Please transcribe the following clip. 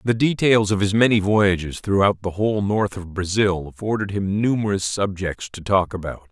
The details of his many voyages throughout the whole north of Brazil afforded him numerous subjects to talk about.